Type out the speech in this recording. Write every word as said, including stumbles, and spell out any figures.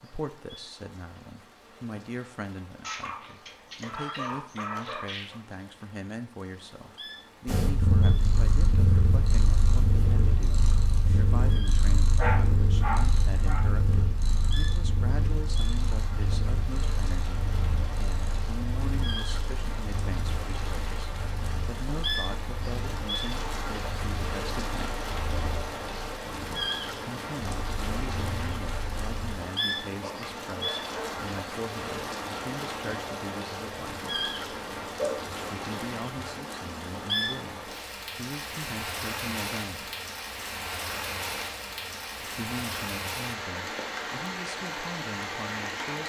Report this, said Madeline, to my dear friend and benefactor, and taking with you my prayers and thanks for him and for yourself. Leave me forever by dint of reflecting on what we had to do, and reviving the train of thought which night had interrupted. Nicholas gradually summoned up his utmost energy, and when the morning was sufficiently advanced for his purpose, but no thought propelled it using it to the best advantage. I cannot, when you very much like the man who pays this price in my forehead, I can discharge the duties of a wife. He can be all he seeks in me and will. He is content to take him down. To whom can I turn then? And he is still pondering upon the choice